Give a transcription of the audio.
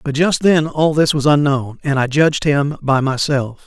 But just then all this was unknown, and I judged him by myself.